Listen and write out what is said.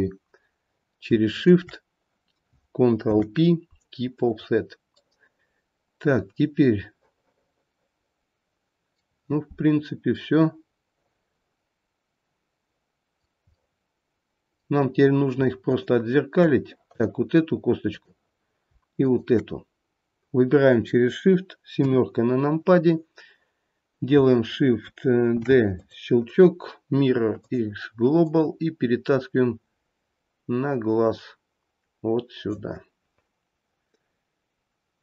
через Shift, Ctrl-P, Keep Offset. Так, теперь, ну, в принципе, все. Нам теперь нужно их просто отзеркалить. Так, вот эту косточку и вот эту. Выбираем через Shift, семерка на нампаде. Делаем Shift-D, щелчок, Mirror X Global и перетаскиваем на глаз вот сюда.